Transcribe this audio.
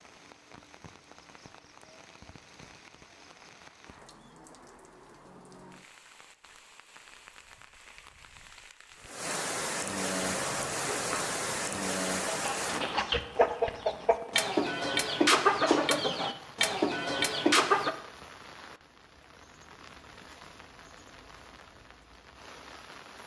(no speech)